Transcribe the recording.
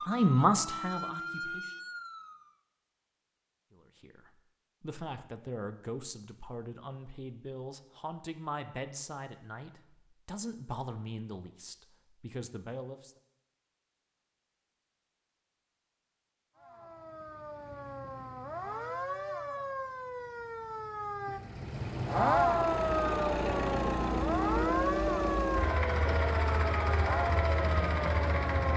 I must have occupation here. The fact that there are ghosts of departed unpaid bills haunting my bedside at night doesn't bother me in the least, because the bailiffs...